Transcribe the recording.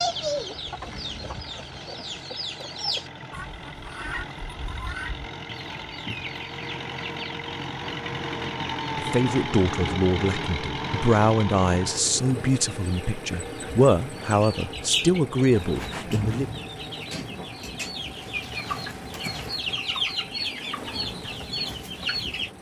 Favourite daughter of Lord Lackington, the brow and eyes so beautiful in the picture, were, however, still agreeable in the living.